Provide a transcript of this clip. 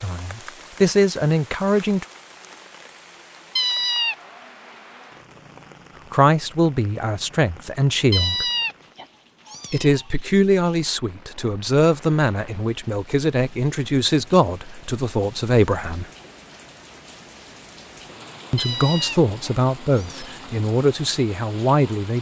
This is an encouraging. Christ will be our strength and shield. It is peculiarly sweet to observe the manner in which Melchizedek introduces God to the thoughts of Abraham, and to God's thoughts about both, in order to see how widely they